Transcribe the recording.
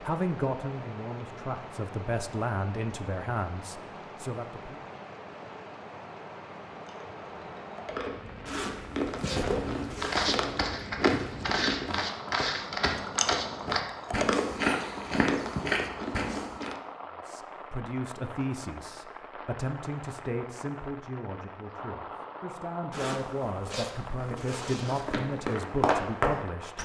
Having gotten enormous tracts of the best land into their hands, so that produced a thesis attempting to state simple geological truth. Understand why it was that Copernicus did not permit his book to be published.